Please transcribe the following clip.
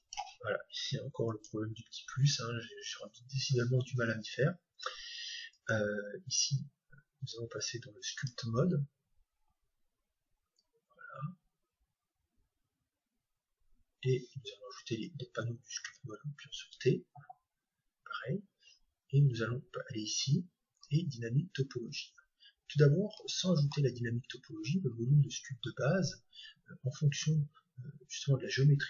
Voilà, c'est encore le problème du petit plus, hein, j'aurais décidément du mal à m'y faire. Ici, nous allons passer dans le sculpt mode. Voilà. Et nous allons ajouter les panneaux du sculpt mode en appuyant sur T. Pareil. Et nous allons aller ici, et dynamique topologie. Tout d'abord, sans ajouter la dynamique topologie, le volume de sculpt de base, en fonction justement de la géométrie